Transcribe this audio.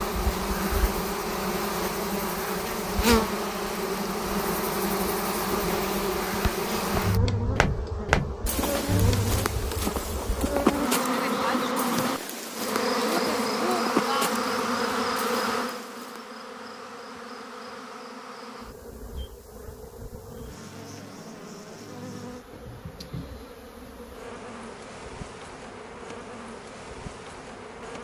(no speech)